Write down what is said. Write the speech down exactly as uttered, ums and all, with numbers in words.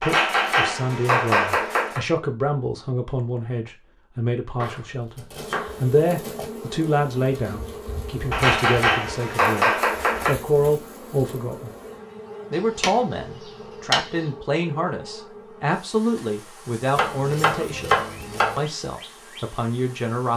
pit was sandy and dry. A shock of brambles hung upon one hedge and made a partial shelter. And there the two lads lay down, keeping close together for the sake of war, their quarrel all forgotten. They were tall men, trapped in plain harness, absolutely without ornamentation. Myself, upon your generosity.